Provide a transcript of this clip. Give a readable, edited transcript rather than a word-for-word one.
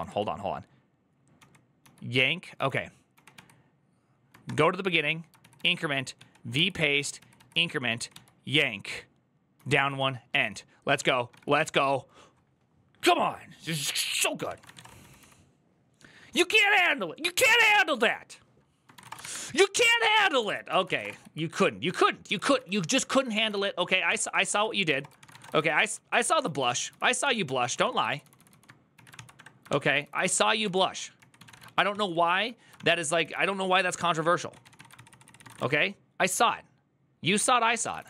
Hold on. Yank. Okay. Go to the beginning. Increment. V paste. Increment. Yank. Down 1. End. Let's go. Come on. This is so good. You can't handle it. You can't handle that. You can't handle it. Okay. You couldn't. You just couldn't handle it. Okay. I saw what you did. Okay. I saw the blush. I saw you blush. Don't lie. Okay. I saw you blush. I don't know why that is like, I don't know why that's controversial. Okay. I saw it. You saw it. I saw it.